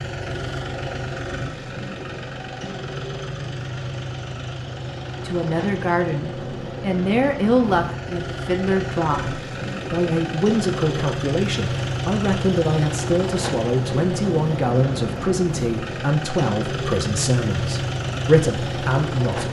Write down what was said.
To another garden, and there ill luck let the fiddler drop. By a whimsical calculation, I reckoned that I had still to swallow 21 gallons of prison tea and 12 prison sermons, written and not